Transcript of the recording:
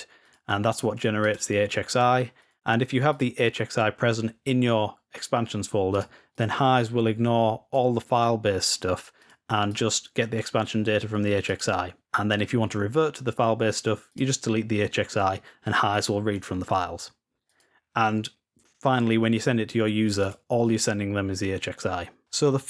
and that's what generates the HXI. And if you have the HXI present in your expansions folder, then Hives will ignore all the file-based stuff and just get the expansion data from the HXI. And then if you want to revert to the file-based stuff, you just delete the HXI and Hives will read from the files. And finally, when you send it to your user, all you're sending them is the HXI. So the